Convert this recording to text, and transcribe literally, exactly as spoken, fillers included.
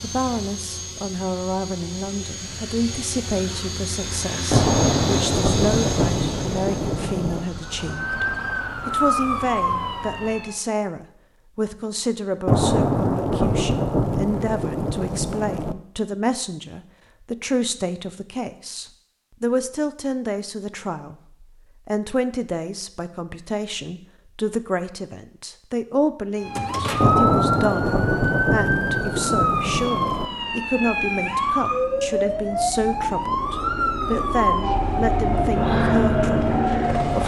The Baroness, on her arrival in London, had anticipated the success which this low-bred American female had achieved. It was in vain that Lady Sarah, with considerable circumlocution, endeavoured to explain to the messenger the true state of the case. There were still ten days to the trial, and twenty days, by computation, to the great event. They all believed that it was done, and, if so, surely it could not be made to come, should have been so troubled. But then, let them think of her trouble, of